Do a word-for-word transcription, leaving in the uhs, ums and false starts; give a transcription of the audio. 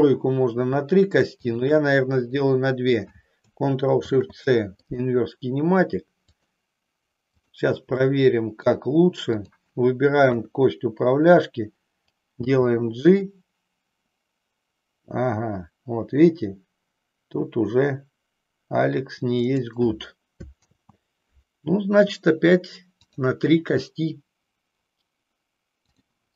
Настройку можно на три кости, но я, наверное, сделаю на две. контрол-шифт-C, инверс кинематик. Сейчас проверим, как лучше. Выбираем кость управляшки, делаем G. Ага, вот видите, тут уже Алекс не есть good. Ну, значит, опять на три кости.